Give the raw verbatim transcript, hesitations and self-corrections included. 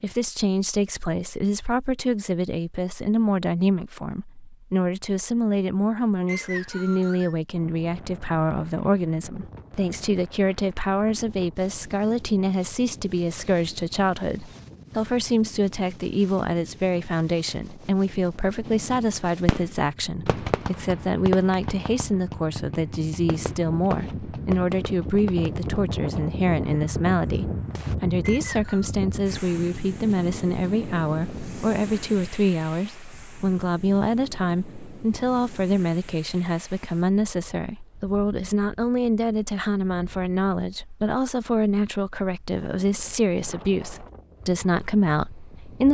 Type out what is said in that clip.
If this change takes place, it is proper to exhibit Apis in a more dynamic form, in order to assimilate it more harmoniously to the newly awakened reactive power of the organism. Thanks to the curative powers of Apis, Scarlatina has ceased to be a scourge to childhood. Sulfur seems to attack the evil at its very foundation, and we feel perfectly satisfied with its action, except that we would like to hasten the course of the disease still more, in order to abbreviate the tortures inherent in this malady. Under these circumstances, we repeat the medicine every hour, or every two or three hours, one globule at a time, until all further medication has become unnecessary. The world is not only indebted to Hahnemann for a knowledge, but also for a natural corrective of this serious abuse. It does not come out, in the